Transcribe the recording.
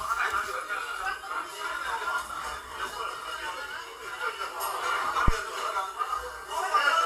(no speech)